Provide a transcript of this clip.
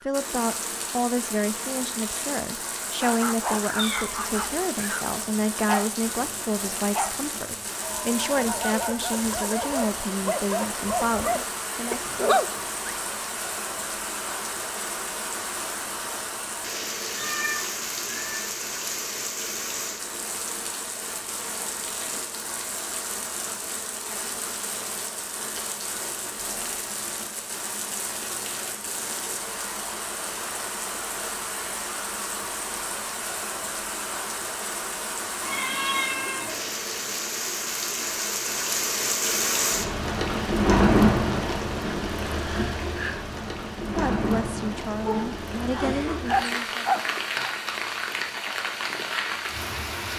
Philip thought all this very foolish and absurd, showing that they were unfit to take care of themselves and that Guy was neglectful of his wife's comfort. In short, establishing his original opinion of business and quality.